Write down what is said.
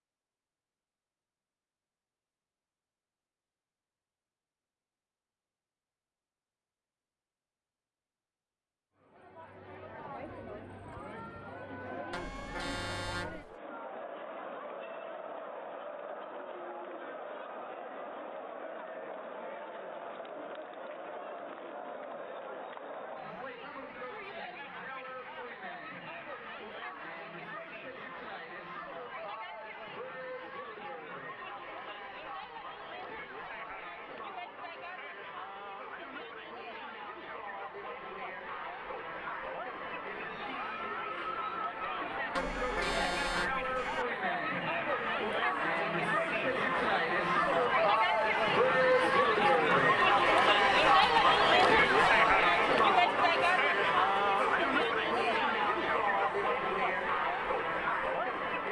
(no speech)